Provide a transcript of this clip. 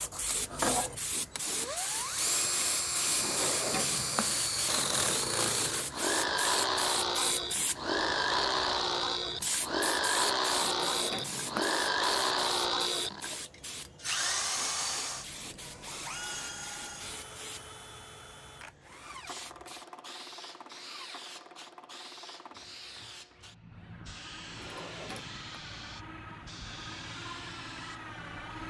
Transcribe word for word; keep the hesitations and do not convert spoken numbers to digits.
(no speech)